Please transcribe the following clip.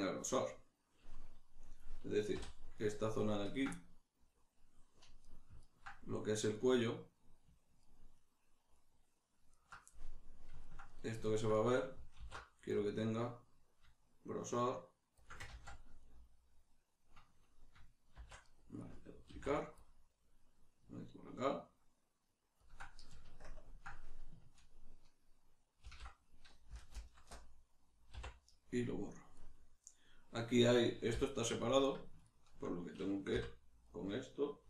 grosor. Es decir, que esta zona de aquí, lo que es el cuello, esto que se va a ver, quiero que tenga grosor. Vale, voy a aplicar. Por acá. Y lo borro. Aquí hay, esto está separado, por lo que tengo que, con esto,